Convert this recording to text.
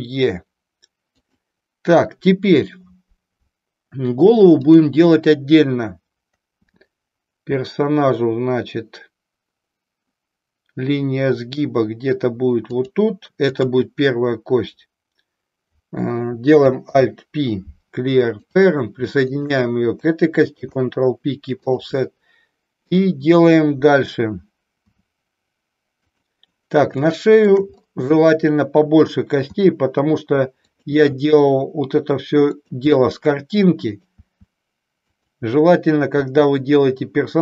Е. Так, теперь голову будем делать отдельно. Персонажу, значит, линия сгиба где-то будет вот тут. Это будет первая кость. Делаем Alt-P, Clear Parent, присоединяем ее к этой кости, Ctrl-P, Keep Offset. И делаем дальше. Так, на шею желательно побольше костей, потому что я делал вот это все дело с картинки. Желательно, когда вы делаете персонаж,